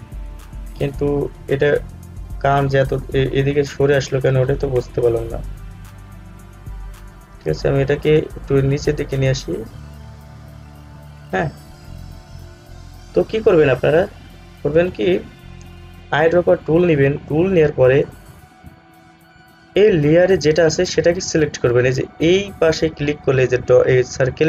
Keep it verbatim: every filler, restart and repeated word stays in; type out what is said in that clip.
কিন্তু এটা কান যে এত এদিকে সরে আসলো কেন ওটা তো বুঝতে পারলাম না। ঠিক আছে, আমি এটাকে একটু নিচের দিকে নিয়ে আসি। হ্যাঁ, তো কি করবেন আপনারা, করবেন কি আইড্রপার টুল নেবেন। টুল নেওয়ার পরে এই লেয়ারে যেটা আছে সেটাকে সিলেক্ট করবেন। এই যে এই পাশে ক্লিক করলে যে এই সার্কেল